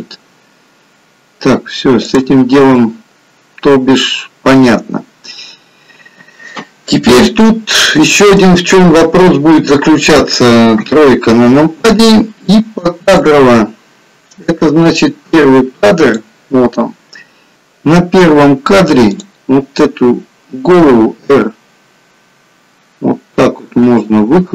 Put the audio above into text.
Так, все, с этим делом, то бишь, понятно. Теперь тут еще один в чем вопрос будет заключаться. Тройка на нампаде и покадрово. Это значит первый кадр, вот он. На первом кадре вот эту голову R вот так вот можно выкрутить.